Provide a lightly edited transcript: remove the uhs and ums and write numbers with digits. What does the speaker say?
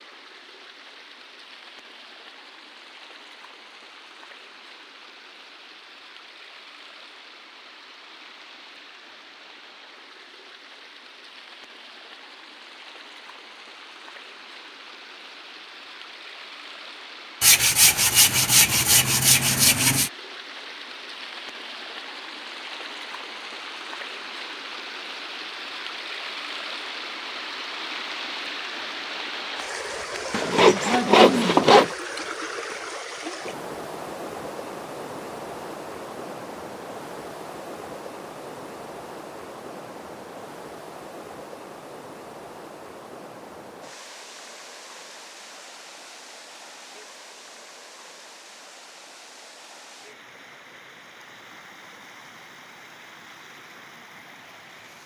(no speech)